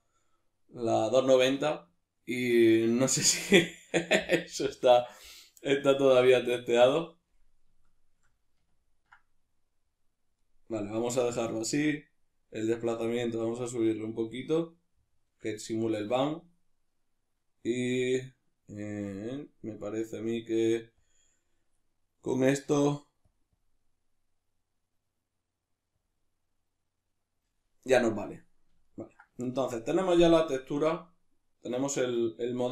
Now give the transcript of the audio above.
la 290 y no sé si eso está todavía testeado. Vale, vamos a dejarlo así. El desplazamiento vamos a subirlo un poquito, que simule el bound. Y me parece a mí que con esto ya nos vale. Entonces tenemos ya la textura, tenemos el modelo.